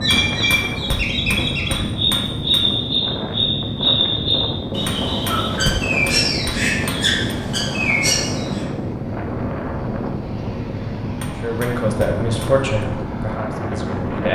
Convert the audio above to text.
Should we bring close that misfortune? Perhaps it's